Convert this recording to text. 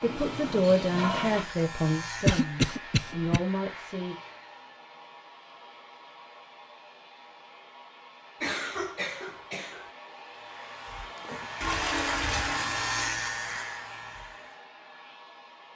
He put the door down carefully upon the stones, and all might see.